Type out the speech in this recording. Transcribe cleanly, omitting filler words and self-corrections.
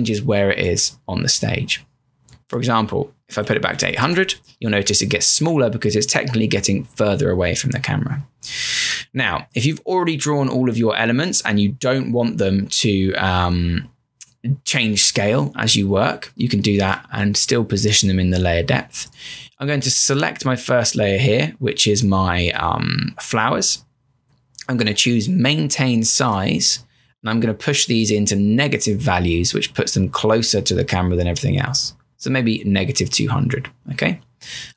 changes where it is on the stage. For example, if I put it back to 800, you'll notice it gets smaller because it's technically getting further away from the camera. Now, if you've already drawn all of your elements and you don't want them to change scale as you work, you can do that and still position them in the layer depth. I'm going to select my first layer here, which is my flowers. I'm going to choose maintain size, and I'm going to push these into negative values, which puts them closer to the camera than everything else. So maybe -200, okay?